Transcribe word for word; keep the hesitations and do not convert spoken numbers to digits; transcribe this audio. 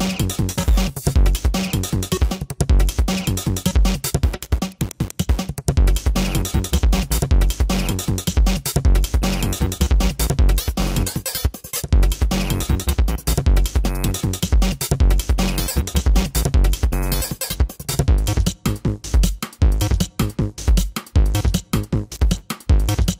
(no speech)